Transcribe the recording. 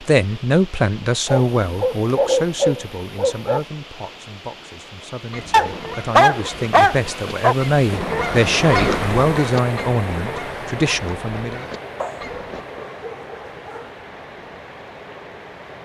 Then, no plant does so well or looks so suitable in some earthen pots and boxes from southern Italy that I always think the best that were ever made. Their shape and well-designed ornament, traditional from the Middle East.